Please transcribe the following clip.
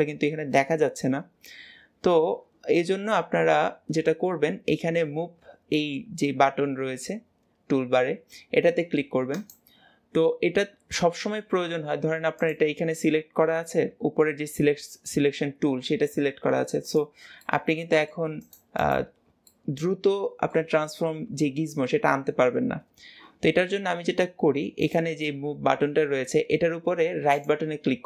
কিন্তু এখানে দেখা যাচ্ছে না। তো এই জন্য আপনারা যেটা করবেন, এখানে মুভ এই যে বাটন রয়েছে টুলবারে, এটাতে ক্লিক করবেন। তো এটা সবসময় প্রয়োজন হয়, ধরেন আপনার এটা এখানে সিলেক্ট করা আছে, উপরে যে সিলেকশন টুল সেটা সিলেক্ট করা আছে। সো আপনি কিন্তু এখন দ্রুত আপনার ট্রান্সফর্ম যে গিজমো সেটা আনতে পারবেন না। তো এটার জন্য আমি যেটা করি, এখানে যে মুভ বাটনটা রয়েছে এটার উপরে রাইট বাটনে ক্লিক